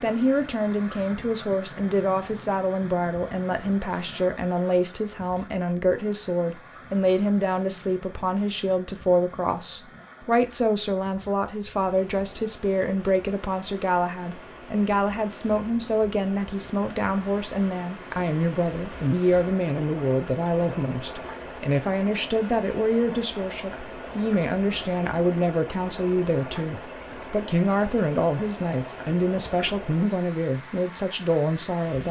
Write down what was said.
Then he returned and came to his horse, and did off his saddle and bridle, and let him pasture, and unlaced his helm, and ungirt his sword, and laid him down to sleep upon his shield tofore the cross. Right so Sir Launcelot his father dressed his spear, and brake it upon Sir Galahad. And Galahad smote him so again that he smote down horse and man. I am your brother, and ye are the man in the world that I love most. And if I understood that it were your disworship, ye may understand I would never counsel you thereto. But King Arthur and all his knights, and in especial Queen Guinevere, made such dole and sorrow that